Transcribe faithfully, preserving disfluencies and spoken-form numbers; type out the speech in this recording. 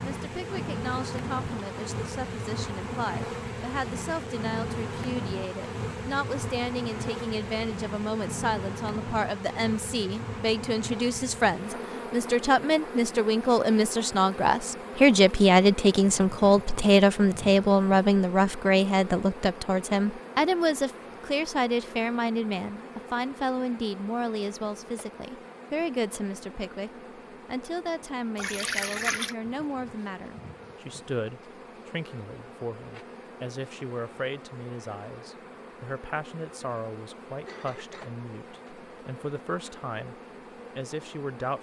Mister Pickwick acknowledged the compliment which the supposition implied, but had the self-denial to repudiate it, notwithstanding and taking advantage of a moment's silence on the part of the M C, begged to introduce his friends, Mister Tupman, Mister Winkle, and Mister Snodgrass. "Here, Jip," he added, taking some cold potato from the table and rubbing the rough gray head that looked up towards him. Adam was a clear-sighted, fair-minded man, a fine fellow indeed, morally as well as physically. "Very good," said Mister Pickwick. "Until that time, my dear fellow, let me hear no more of the matter." She stood, shrinkingly, before him, as if she were afraid to meet his eyes, but her passionate sorrow was quite hushed and mute, and for the first time, as if she were doubtful